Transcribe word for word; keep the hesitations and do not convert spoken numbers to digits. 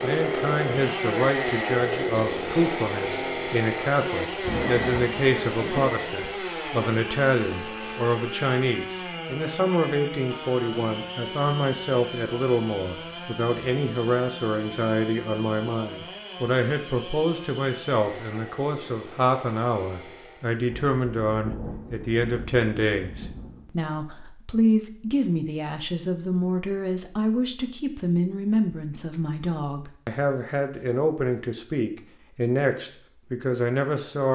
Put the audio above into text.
Mankind has the right to judge of truthfulness in a Catholic as in the case of a Protestant, of an Italian, or of a Chinese. In the summer of eighteen forty-one, I found myself at Littlemore, without any harass or anxiety on my mind. What I had proposed to myself in the course of half an hour, I determined on at the end of ten days. Now, please give me the ashes of the mortar, as I wish to keep them in remembrance of my dog. I have had an opening to speak, and next, because I never saw